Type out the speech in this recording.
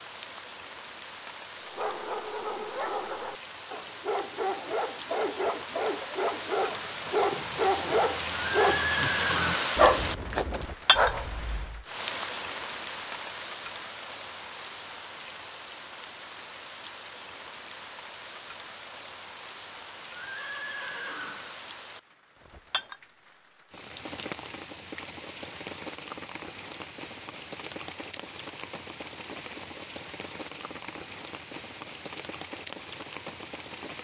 (no speech)